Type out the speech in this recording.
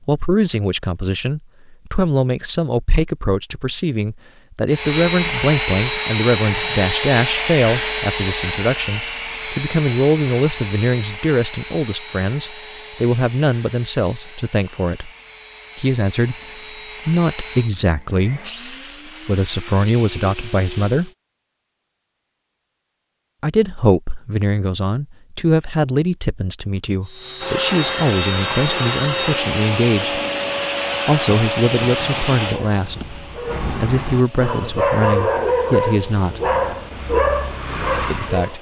While perusing which composition, Twemlow makes some opaque approach to perceiving that if the Reverend blank blank and the Reverend dash dash fail, after this introduction, to become enrolled in the list of Veneering's dearest and oldest friends, they will have none but themselves to thank for it. He is answered, not exactly, whether Sophronia was adopted by his mother. I did hope, Veneering goes on, to have had Lady Tippins to meet you, but she is always in request and is unfortunately engaged. Also, his livid lips are parted at last, as if he were breathless with running, yet he is not. In fact,